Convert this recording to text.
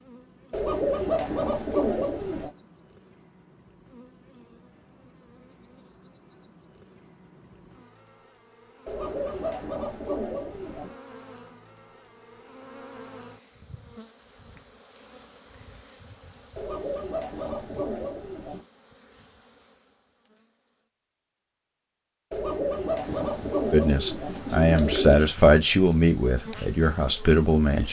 Goodness, I am satisfied she will meet with at your hospitable mansion.